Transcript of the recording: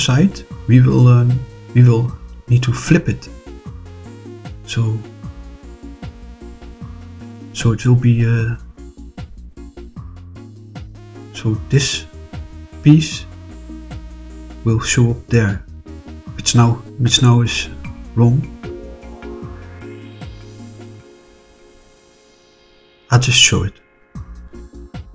side, we will need to flip it. So it will be so this piece will show up there, which now is wrong. I'll just show it.